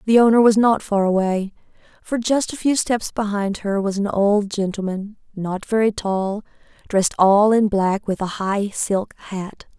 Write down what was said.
The owner was not far away, for just a few steps behind her was an old gentleman, not very tall, dressed all in black with a high silk hat.